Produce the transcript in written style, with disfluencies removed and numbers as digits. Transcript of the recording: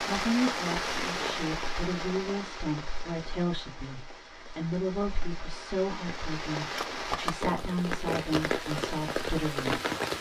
Suddenly it left each shape with a ruler stump where a tail should be, and Little Bo Peep was so heartbroken that she sat down beside him and sobbed bitterly.